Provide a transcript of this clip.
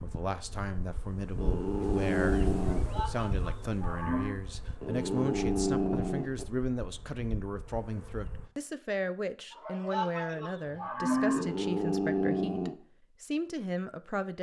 The last time that formidable beware sounded like thunder in her ears. The next moment she had snapped with her fingers the ribbon that was cutting into her throbbing throat. This affair which, in one way or another, disgusted Chief Inspector Heat, seemed to him a providential